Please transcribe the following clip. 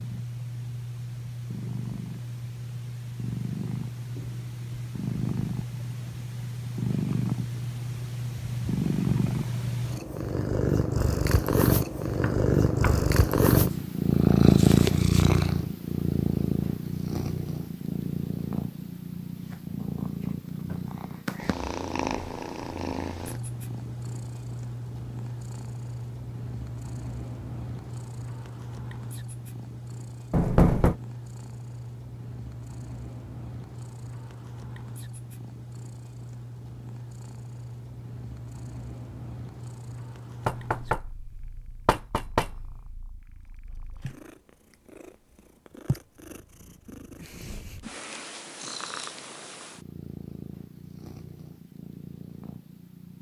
(no speech)